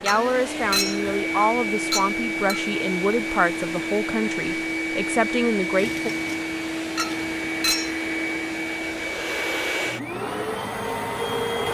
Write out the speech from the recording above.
Yowler is found in nearly all of the swampy, brushy, and wooded parts of the whole country, excepting in the Great